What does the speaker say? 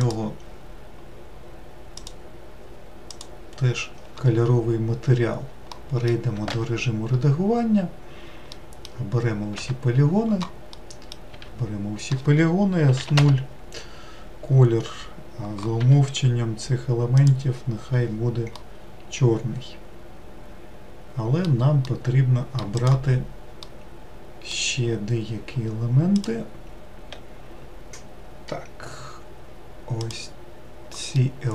нього теж кольоровий матеріал. Перейдемо до режиму редагування, беремо усі полігони, S0, колір за умовченням цих елементів нехай буде чорний. Але нам потрібно обрати ще деякі елементи. Так, ось ці елементи.